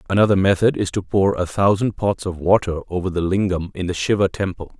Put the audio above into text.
Another method is to pour 1,000 pots of water over the lingam in the Shiva temple.